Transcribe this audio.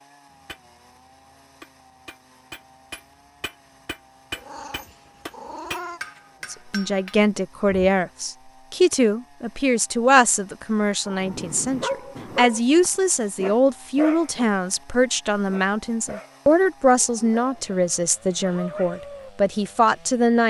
In gigantic cordilleras. Quito appears to us of the commercial 19th century as useless as the old feudal towns perched on the mountains. Ordered Brussels not to resist the German horde, but he fought to the knife.